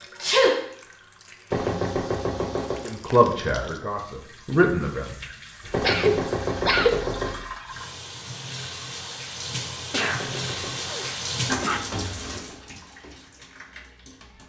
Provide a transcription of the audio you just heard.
Club chat or gossip, written events.